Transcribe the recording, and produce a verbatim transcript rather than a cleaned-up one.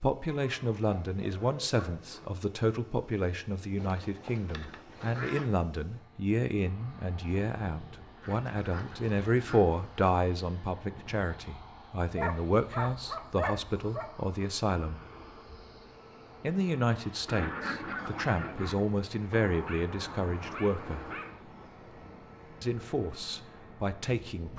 Population of London is one-seventh of the total population of the United Kingdom, and in London, year in and year out, one adult in every four dies on public charity, either in the workhouse, the hospital, or the asylum. In the United States, the tramp is almost invariably a discouraged worker. It is enforced by taking